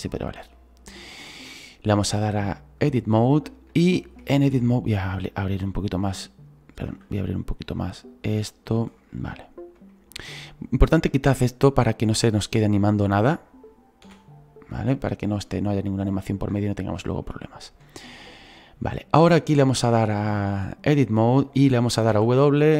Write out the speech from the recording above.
Sí, puede valer. Le vamos a dar a Edit Mode. Y en Edit Mode voy a abrir un poquito más. Perdón, voy a abrir un poquito más esto. Vale. Importante, quitad esto para que no se nos quede animando nada. Vale, para que no haya ninguna animación por medio y no tengamos luego problemas. Vale, ahora aquí le vamos a dar a Edit Mode y le vamos a dar a W.